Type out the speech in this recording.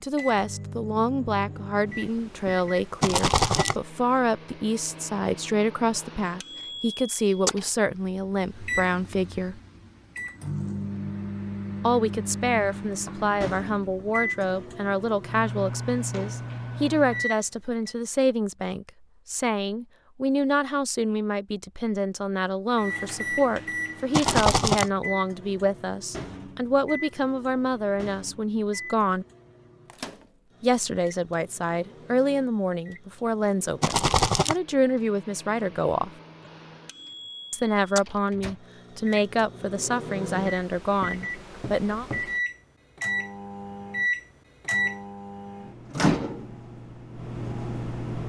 To the west, the long, black, hard-beaten trail lay clear, but far up the east side, straight across the path, he could see what was certainly a limp, brown figure. All we could spare from the supply of our humble wardrobe and our little casual expenses, he directed us to put into the savings bank, saying we knew not how soon we might be dependent on that alone for support, for he felt he had not long to be with us, and what would become of our mother and us when he was gone. "Yesterday," said Whiteside, "early in the morning, before Lens opened. How did your interview with Miss Ryder go off?" Than ever upon me, to make up for the sufferings I had undergone, but not.